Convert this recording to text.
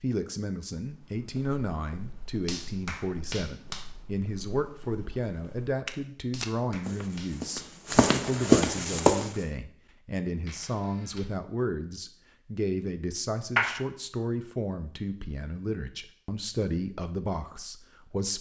Felix Mendelssohn, 1809 to 1847. In his work for the piano, adapted to drawing room use, technical devices of the day, and in his songs without words, gave a decisive short story form to piano literature. Study of the Bachs was